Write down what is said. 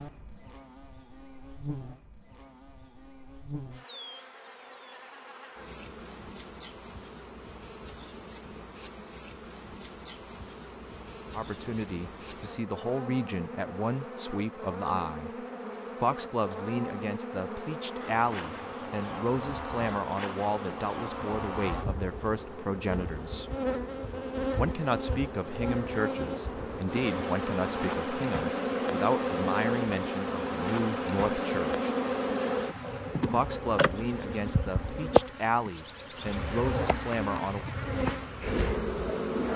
Opportunity to see the whole region at one sweep of the eye. Foxgloves lean against the pleached alley, and roses clamor on a wall that doubtless bore the weight of their first progenitors. One cannot speak of Hingham churches, indeed one cannot speak of Hingham, without admiring mention of the new North Church. Foxgloves lean against the pleached alley, and roses clamor on a